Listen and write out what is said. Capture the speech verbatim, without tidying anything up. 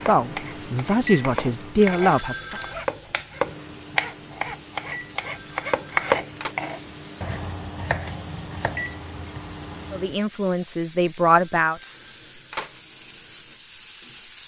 So, that is what his dear love has... The influences they brought about.